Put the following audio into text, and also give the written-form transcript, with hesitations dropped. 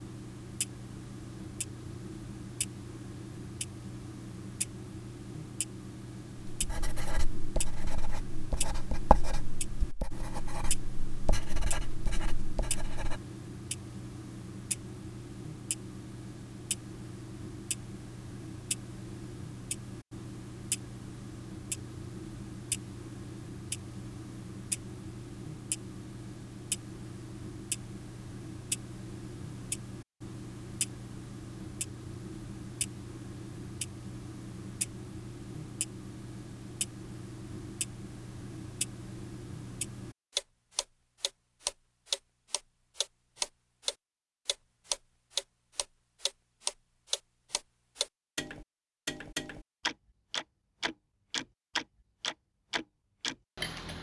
(no speech)